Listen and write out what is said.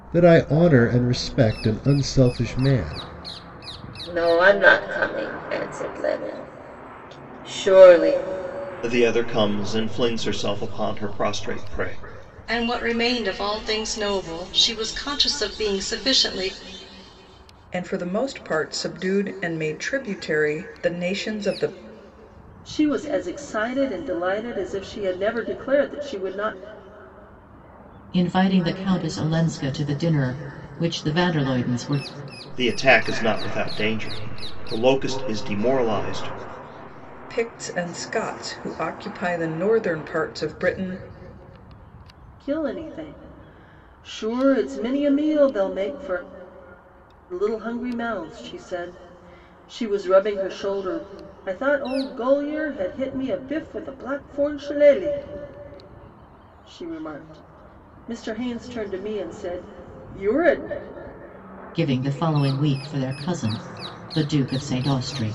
that I honor and respect an unselfish man. No, I'm not coming, answered Lenin. Surely. The other comes and flings herself upon her prostrate prey. And what remained of all things noble, she was conscious of being sufficiently, and for the most part subdued and made tributary, the nations of the... She was as excited and delighted as if she had never declared that she would not... Inviting the Countess Olenska to the dinner, which the van der Luydens were... The attack is not without danger. The Locust is demoralized. Picts and Scots, who occupy the northern parts of Britain... Kill anything. Sure, it's many a meal they'll make for little hungry mouths, she said. She was rubbing her shoulder. I thought old Golier had hit me a biff with a blackthorn shillelagh, she remarked. Mr. Haynes turned to me and said, "You're it." Giving the following week for their cousin, the Duke of St. Austry.